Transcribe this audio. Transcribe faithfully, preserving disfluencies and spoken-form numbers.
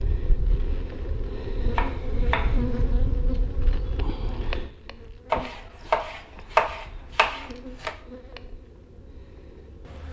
(no speech)